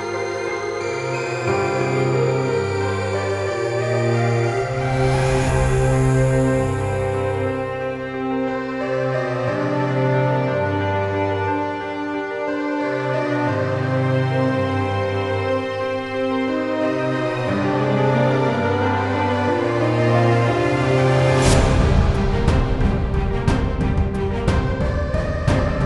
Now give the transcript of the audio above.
(no speech)